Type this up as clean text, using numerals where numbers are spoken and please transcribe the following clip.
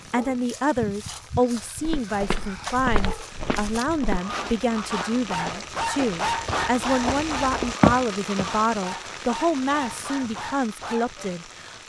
and then the others, always seeing vices and crimes around them, began to do them, too. As when one rotten olive is in a bottle, the whole mass soon becomes corrupted.